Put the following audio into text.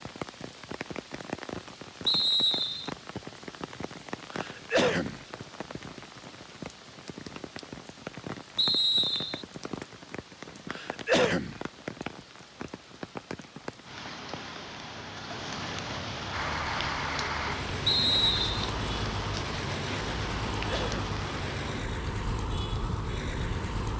(no speech)